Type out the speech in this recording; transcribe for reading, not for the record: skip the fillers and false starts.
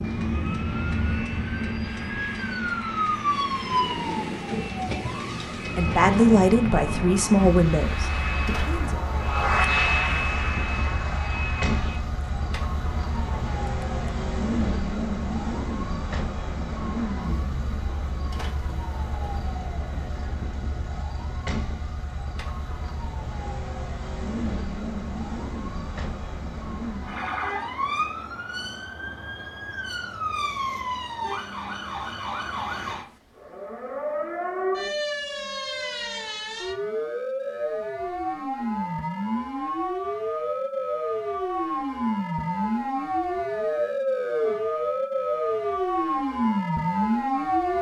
And badly lighted by 3 small windows.